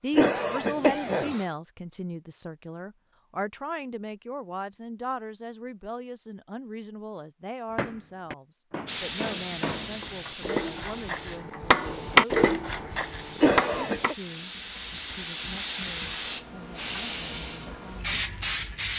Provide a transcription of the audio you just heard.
These frizzle-headed females," continued the circular, "are trying to make your wives and daughters as rebellious and unreasonable as they are themselves. But no man of sense will permit a woman to impose her will." This, too, was to the next move, and had nothing of inquiry.